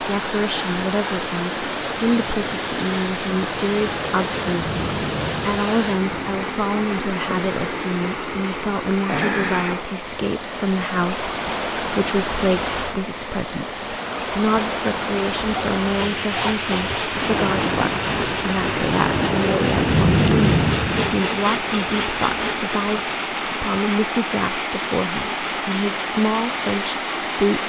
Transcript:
The apparition, whatever it was, seemed to persecute me with a mysterious obstinacy. At all events, I was falling into a habit of seeing it, and I felt a natural desire to escape from the house, which was plagued with its presence. An odd recreation for a man suffering from the cigars of last night, and after that, merely as long as he seemed lost in deep thought, his eyes upon the misty grass before him, and his small French boot